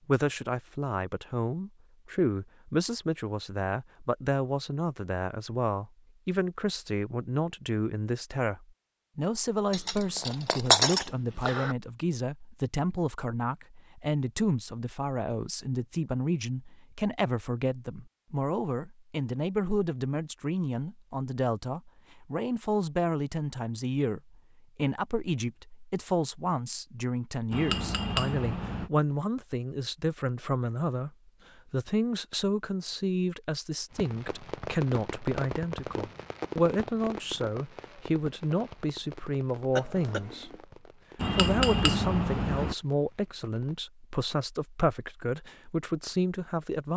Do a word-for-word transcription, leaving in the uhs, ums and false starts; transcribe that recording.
Whither should I fly but home? True, Missus Mitchell was there, but there was another there as well. Even Christie would not do in this terror. No civilized person who has looked on the Pyramid of Giza, the Temple of Karnak, and the tombs of the pharaohs in the Theban region can ever forget them. Moreover, in the neighborhood of the Mediterranean, on the delta, rain falls barely ten times a year. In Upper Egypt, it falls once during ten years. Finally, when one thing is different from another, the things so conceived as distinct cannot be identical. Were it not so, he would not be supreme of all things. For there would be something else more excellent, possessed of perfect good, which would seem to have the advantage